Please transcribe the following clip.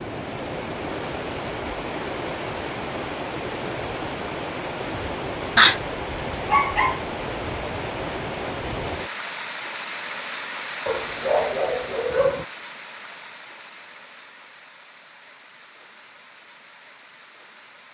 (no speech)